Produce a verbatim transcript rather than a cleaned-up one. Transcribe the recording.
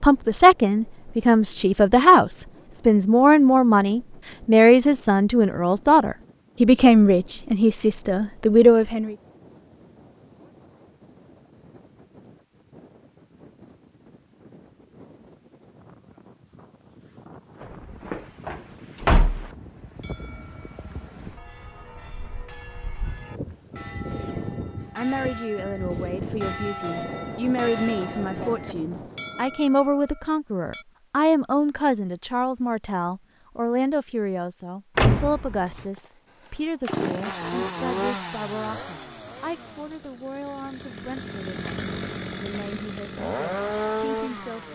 Pump the Second becomes chief of the house, spends more and more money, marries his son to an earl's daughter. He became rich, and his sister, the widow of Henry I married you, Eleanor Wade, for your beauty. You married me for my fortune. I came over with a conqueror. I am own cousin to Charles Martel, Orlando Furioso, Philip Augustus, Peter the Cruel, and Frederick Barbarossa. I quartered the royal arms of Brentford in my name, the name he hates himself, King King Sophie.